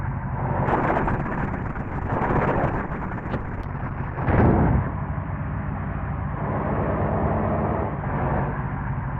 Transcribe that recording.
(no speech)